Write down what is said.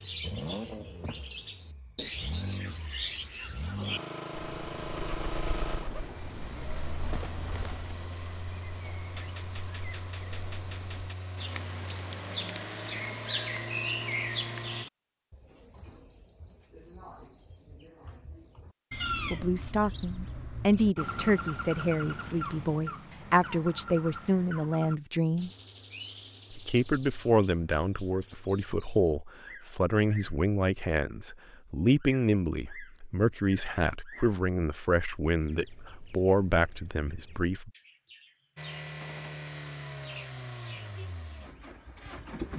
Blue stockings, and eat his turkey, said Harry's sleepy voice, after which they were soon in the land of dream. He capered before them down towards the 40-foot hole, fluttering his wing-like hands, leaping nimbly, Mercury's hat quivering in the fresh wind that bore back to them his brief